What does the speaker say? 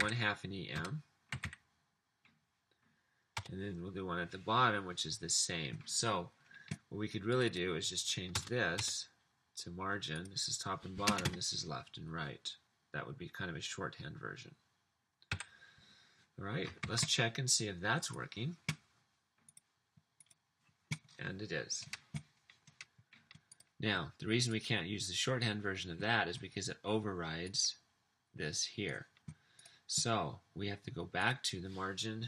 1/2 an EM. And then we'll do one at the bottom, which is the same. So what we could really do is just change this to margin. This is top and bottom. This is left and right. That would be kind of a shorthand version. All right, let's check and see if that's working. And it is. Now, the reason we can't use the shorthand version of that is because it overrides this here. So we have to go back to the margin